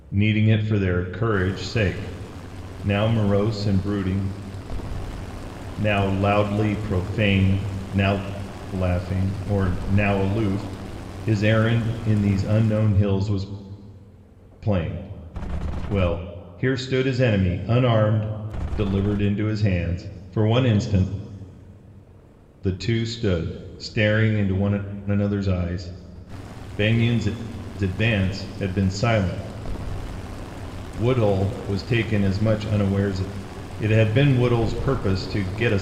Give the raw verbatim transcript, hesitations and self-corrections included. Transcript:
needing it for their courage's sake, now morose and brooding, now loudly profane, now laughing, or now aloof, his errand in these unknown hills was plain. Well, here stood his enemy, unarmed, delivered into his hands. For one instant, the two stood, staring into one another's eyes. Banyan's advance had been silent. Woodhull was taken as much unawares. It had been Woodhull's purpose to get a